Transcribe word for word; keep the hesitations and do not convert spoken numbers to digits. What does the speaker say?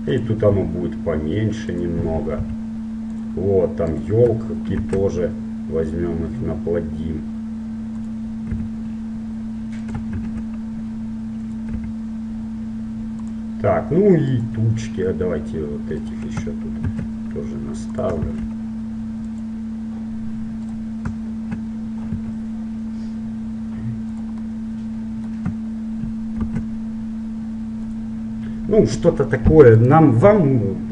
И тут оно будет поменьше немного. Вот, там елки тоже. Возьмем их, наплодим. Так, ну и тучки. Давайте вот этих еще тут тоже наставлю. Ну, что-то такое. Нам, вам